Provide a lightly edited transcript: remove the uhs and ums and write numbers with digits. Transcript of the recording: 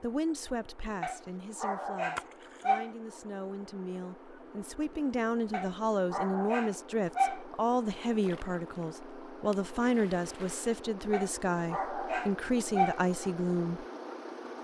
The wind swept past in hissing floods, grinding the snow into meal, and sweeping down into the hollows in enormous drifts all the heavier particles, while the finer dust was sifted through the sky, increasing the icy gloom.